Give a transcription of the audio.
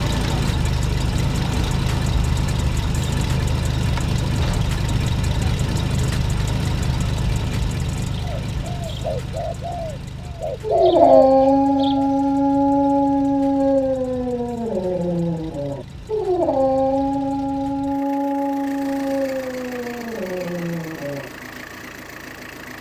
(no speech)